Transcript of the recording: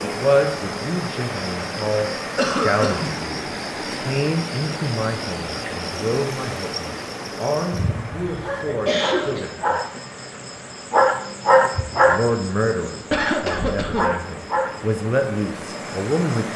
was the rude gentleman called Gallagher, came into my home and drove my husband armed with a sword to Lord Murderer, was let loose. A woman with